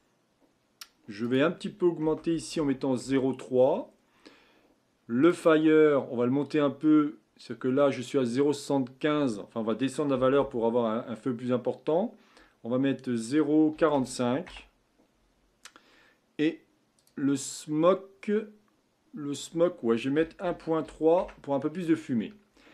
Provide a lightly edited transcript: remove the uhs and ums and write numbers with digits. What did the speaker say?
Je vais un petit peu augmenter ici en mettant 0,3. Le fire, on va le monter un peu, c'est que là je suis à 0,75, enfin on va descendre la valeur pour avoir un feu plus important. On va mettre 0,45. Et le smoke, ouais, je vais mettre 1,3 pour un peu plus de fumée.